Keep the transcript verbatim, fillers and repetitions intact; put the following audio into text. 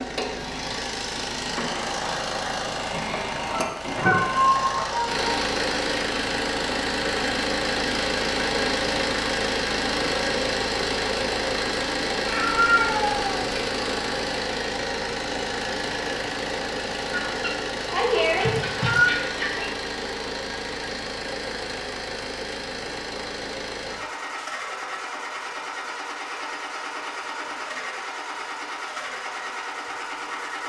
(no speech)